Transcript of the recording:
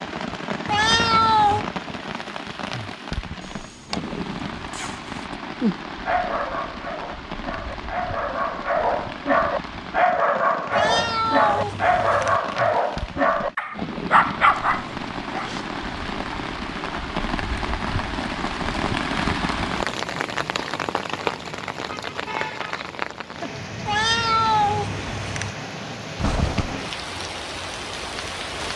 (no speech)